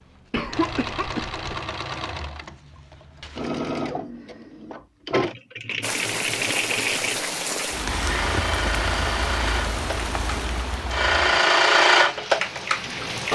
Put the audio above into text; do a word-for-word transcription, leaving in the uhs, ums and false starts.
(no speech)